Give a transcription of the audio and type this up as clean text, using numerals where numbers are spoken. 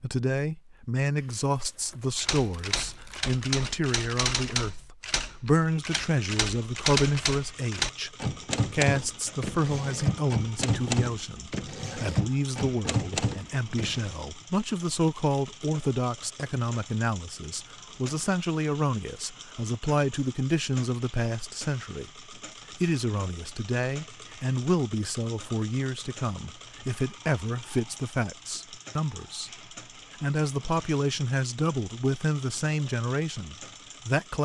Today, man exhausts the stores in the interior of the earth, burns the treasures of the Carboniferous age, casts the fertilizing elements into the ocean, and leaves the world an empty shell. Much of the so-called orthodox economic analysis was essentially erroneous as applied to the conditions of the past century. It is erroneous today and will be so for years to come, if it ever fits the facts, numbers. And as the population has doubled within the same generation, that